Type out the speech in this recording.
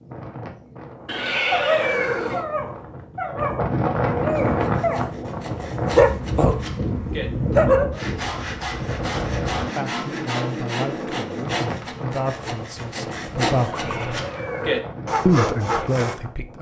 Good. Cast mind by light cone above pencils above. Good. Food and cloth he picked